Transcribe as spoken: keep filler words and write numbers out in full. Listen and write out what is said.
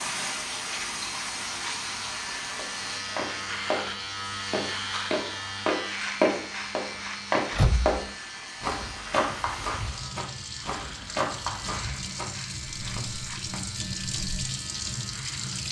(no speech)